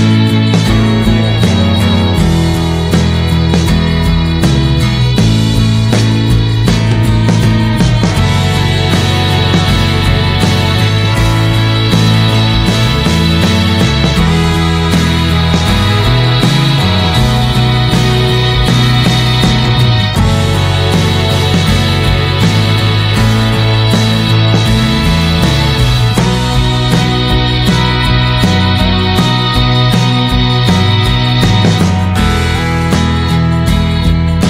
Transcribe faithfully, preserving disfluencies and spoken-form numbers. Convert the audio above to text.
(no speech)